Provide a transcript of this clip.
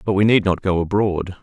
But we need not go abroad.